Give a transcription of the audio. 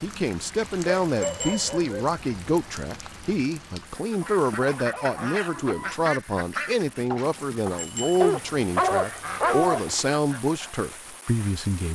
He came stepping down that beastly rocky goat track. He, a clean thoroughbred that ought never to have trod upon anything rougher than a rolled training track or the sound bush turf. Previous engagement.